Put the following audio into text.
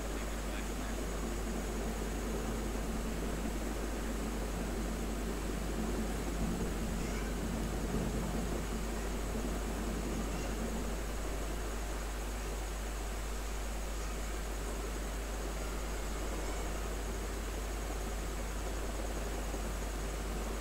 (no speech)